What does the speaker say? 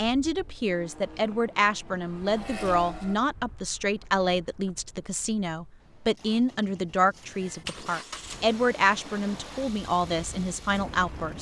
and it appears that Edward Ashburnham led the girl not up the straight alley that leads to the casino, but in under the dark trees of the park. Edward Ashburnham told me all this in his final outburst.